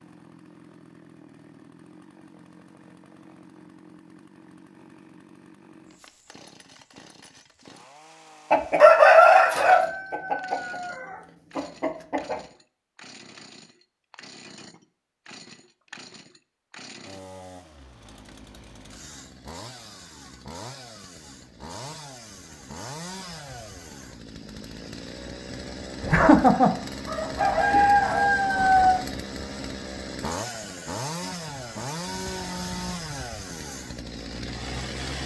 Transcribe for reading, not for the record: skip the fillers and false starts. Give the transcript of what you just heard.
(no speech)